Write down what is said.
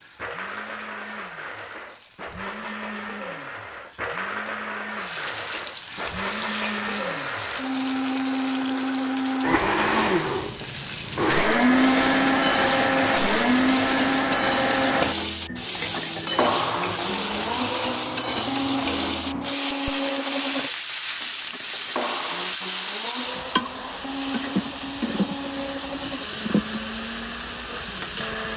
(no speech)